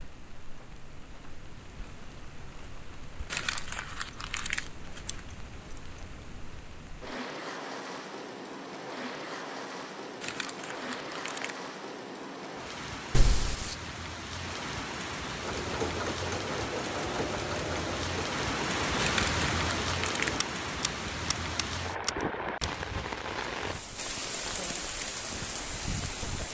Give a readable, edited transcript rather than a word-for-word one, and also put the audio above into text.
(no speech)